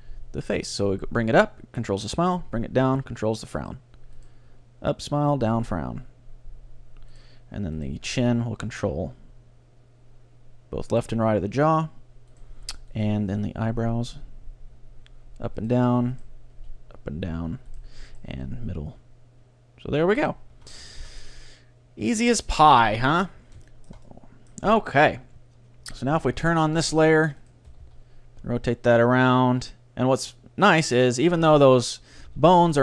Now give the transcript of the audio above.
the face. So bring it up, controls the smile, bring it down, controls the frown. Up, smile, down, frown. And then the chin will control both left and right of the jaw. And then the eyebrows, up and down, and middle. So there we go. Easy as pie, huh? Okay. So now if we turn on this layer, rotate that around, and what's nice is even though those bones are